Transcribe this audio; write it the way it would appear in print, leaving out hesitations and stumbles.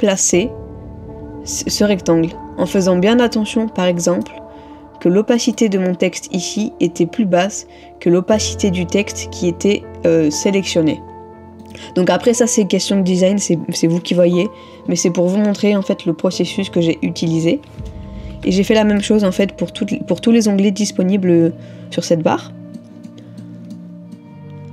placer ce rectangle, en faisant bien attention par exemple que l'opacité de mon texte ici était plus basse que l'opacité du texte qui était sélectionné. Donc après ça c'est question de design, c'est vous qui voyez, mais c'est pour vous montrer en fait le processus que j'ai utilisé. Et j'ai fait la même chose en fait pour tous les onglets disponibles sur cette barre.